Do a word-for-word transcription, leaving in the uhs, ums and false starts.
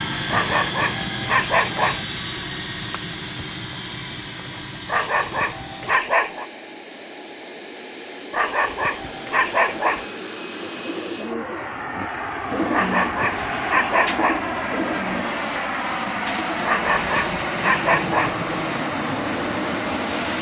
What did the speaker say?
(no speech)